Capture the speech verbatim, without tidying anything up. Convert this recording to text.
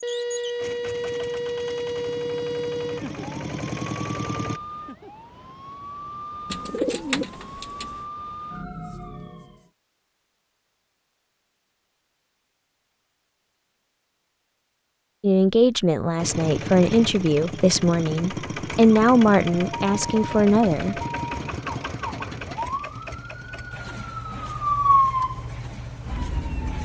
An engagement last night for an interview this morning, and now Martin asking for another.